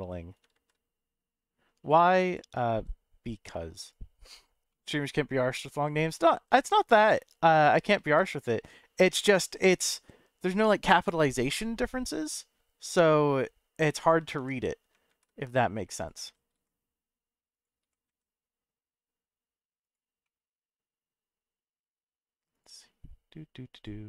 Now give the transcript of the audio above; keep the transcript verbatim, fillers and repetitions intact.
Why? Uh, because streamers can't be harsh with long names. Not, it's not that uh, I can't be harsh with it. It's just it's there's no like capitalization differences, so it's hard to read it, if that makes sense. Let's see. Do do do do.